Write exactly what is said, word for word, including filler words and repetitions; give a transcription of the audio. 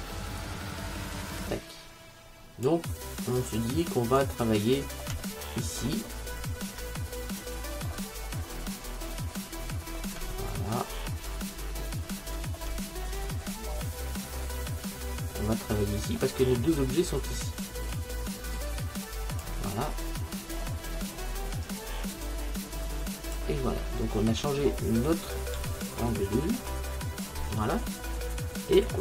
Tac. Donc on se dit qu'on va travailler ici. Voilà. On va travailler ici parce que nos deux objets sont ici. Voilà. Et voilà. Donc on a changé notre angle. Voilà. Et